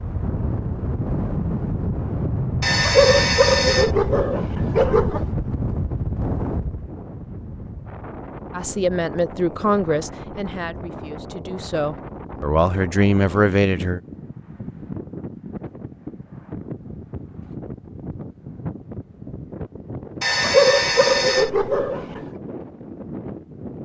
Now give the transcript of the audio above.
Passed the amendment through Congress and had refused to do so. Or while her dream ever evaded her.